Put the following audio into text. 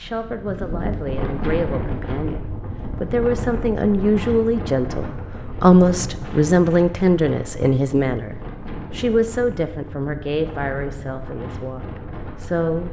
Shelford was a lively and agreeable companion, but there was something unusually gentle, almost resembling tenderness in his manner. She was so different from her gay, fiery self in this walk, so